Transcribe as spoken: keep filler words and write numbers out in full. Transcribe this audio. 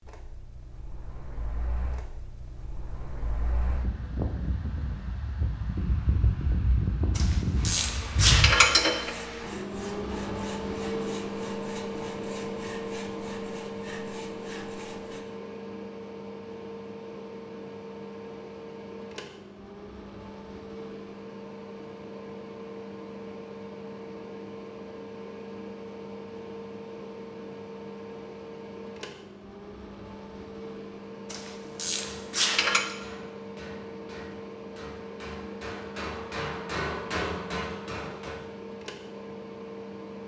(no speech)